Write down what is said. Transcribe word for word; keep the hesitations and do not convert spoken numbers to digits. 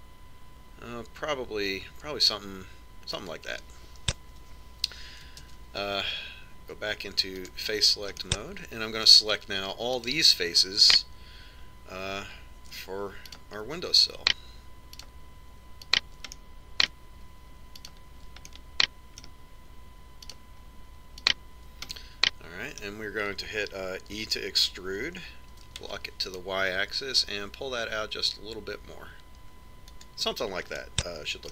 Uh, probably, probably something, something like that. Uh, go back into face select mode, and I'm going to select now all these faces uh, for our windowsill. Alright, and we're going to hit uh, E to extrude, lock it to the Y-axis, and pull that out just a little bit more. Something like that uh, should look